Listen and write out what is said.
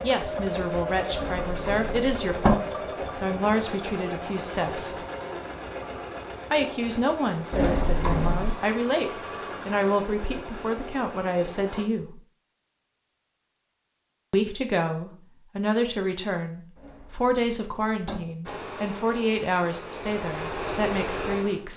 "Yes, miserable wretch," cried Morcerf, "it is your fault." Danglars retreated a few steps. "I accuse no one, sir," said Danglars; "I relate, and I will repeat before the count what I have said to you. A week to go, another to return, 4 days of quarantine, and 48 hours to stay there—that makes 3 weeks.